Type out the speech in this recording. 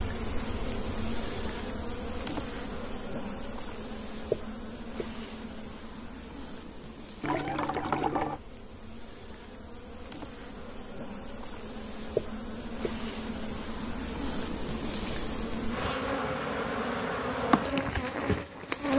(no speech)